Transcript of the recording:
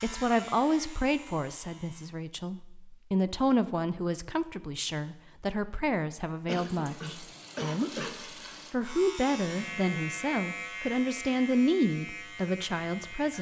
It's what I've always prayed for," said Mrs. Rachel, in the tone of one who is comfortably sure that her prayers have availed much. For who better than himself could understand the need of a child's presence?